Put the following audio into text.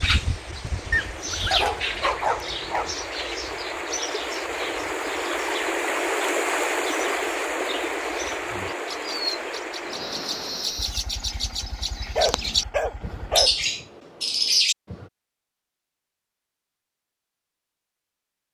(no speech)